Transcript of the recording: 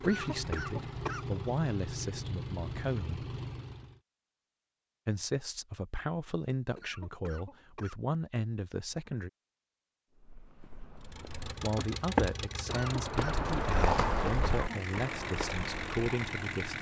Briefly stated, the wireless system of Marconi consists of a powerful induction coil with one end of the secondary, while the other extends into the air at greater or less distance according to the distance